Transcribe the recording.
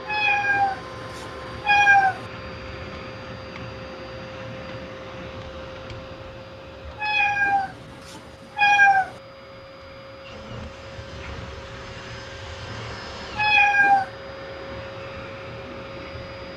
(no speech)